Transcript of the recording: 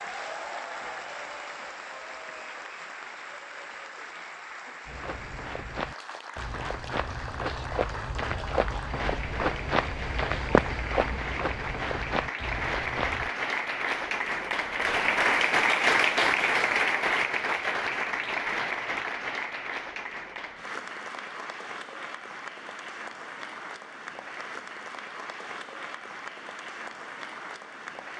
(no speech)